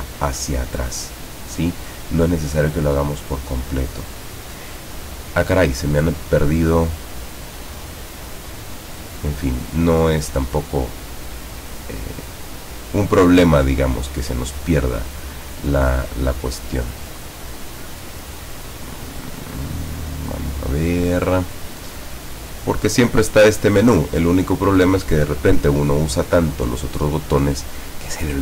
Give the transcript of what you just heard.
hacia atrás, ¿sí? No es necesario que lo hagamos por completo. Ah, caray, se me han perdido. En fin, no es tampoco un problema, digamos, que se nos pierda la cuestión. Vamos a ver, porque siempre está este menú. El único problema es que de repente uno usa tanto los otros botones que se le